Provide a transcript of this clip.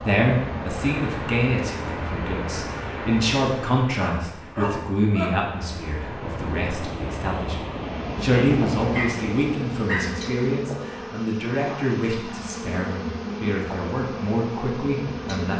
There, a scene of gaiety from goods, in sharp contrast with the gloomy atmosphere of the rest of the establishment. Charlie was obviously weakened from his experience, and the director wished to spare him, clear their work more quickly, and that